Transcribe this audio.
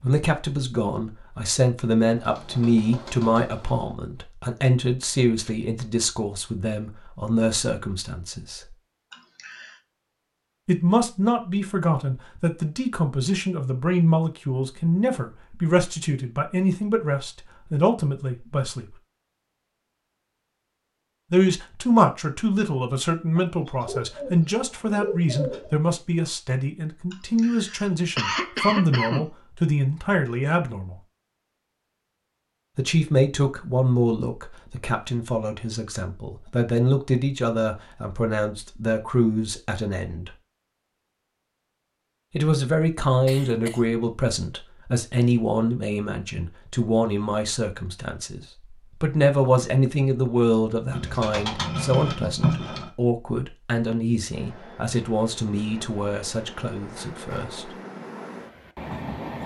When the captain was gone, I sent for the men up to me to my apartment and entered seriously into discourse with them on their circumstances. It must not be forgotten that the decomposition of the brain molecules can never be restituted by anything but rest, and ultimately by sleep. There is too much or too little of a certain mental process, and just for that reason there must be a steady and continuous transition from the normal to the entirely abnormal. The chief mate took one more look. The captain followed his example. They then looked at each other and pronounced their cruise at an end. It was a very kind and agreeable present, as anyone may imagine, to one in my circumstances. But never was anything in the world of that kind so unpleasant, awkward, and uneasy as it was to me to wear such clothes at first.